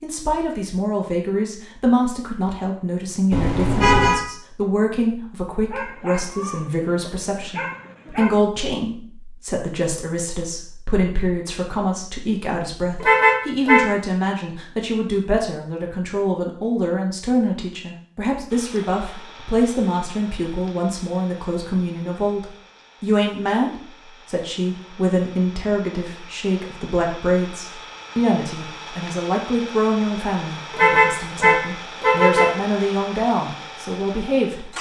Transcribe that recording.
In spite of these moral vagaries, the master could not help noticing in her different tasks the working of a quick, restless, and vigorous perception. "And gold chain," said the just Aristides, put in periods for commas to eke out his breath. He even tried to imagine that she would do better under the control of an older and sterner teacher. Perhaps this rebuff placed the master and pupil once more in the close communion of old. "You ain't mad?" said she, with an interrogative shake of the black braids. "Reality, it has a likely grown young family," and there's that mannerly young gal, so well behaved.